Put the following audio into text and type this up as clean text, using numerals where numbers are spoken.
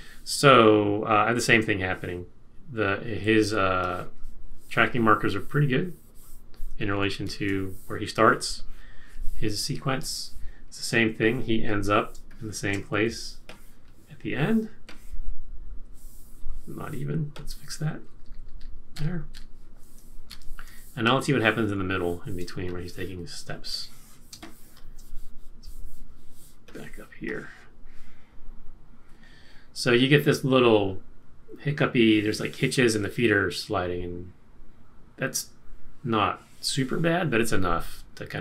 So I had the same thing happening. His tracking markers are pretty good in relation to where he starts his sequence. It's the same thing. He ends up in the same place at the end. Not even. Let's fix that. There. And now let's see what happens in the middle, in between, where he's taking steps. Back up here. So you get this little hiccupy, there's like hitches and the feet are sliding, and that's not super bad, but it's enough to kind